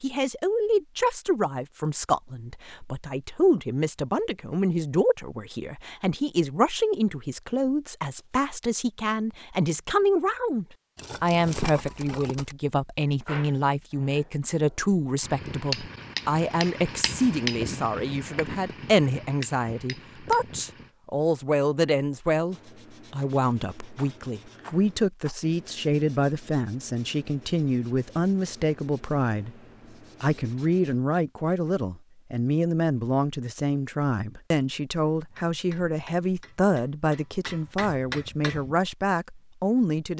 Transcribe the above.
He has only just arrived from Scotland, but I told him Mr. Bundercombe and his daughter were here, and he is rushing into his clothes as fast as he can, and is coming round. I am perfectly willing to give up anything in life you may consider too respectable. I am exceedingly sorry you should have had any anxiety, but all's well that ends well. I wound up weakly. We took the seats shaded by the fence, and she continued with unmistakable pride. I can read and write quite a little, and me and the men belong to the same tribe. Then she told how she heard a heavy thud by the kitchen fire, which made her rush back only to